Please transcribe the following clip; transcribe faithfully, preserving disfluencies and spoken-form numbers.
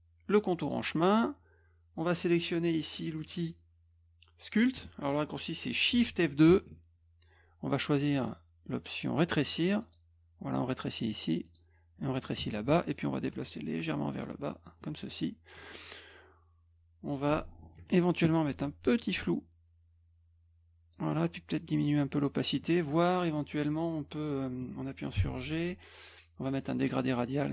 le contour en chemin, on va sélectionner ici l'outil Sculpt, alors le raccourci c'est Shift F deux, on va choisir l'option rétrécir, voilà on rétrécit ici, et on rétrécit là-bas, et puis on va déplacer légèrement vers le bas, comme ceci. On va éventuellement mettre un petit flou, voilà, puis peut-être diminuer un peu l'opacité, voire éventuellement on peut, euh, en appuyant sur G, on va mettre un dégradé radial,